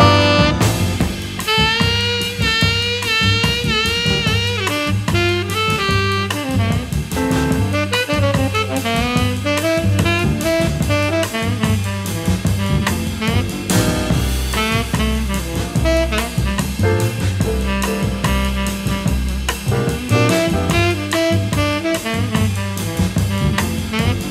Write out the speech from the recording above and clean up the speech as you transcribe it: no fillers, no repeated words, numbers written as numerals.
(no speech)